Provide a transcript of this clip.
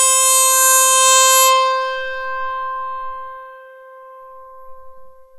(no speech)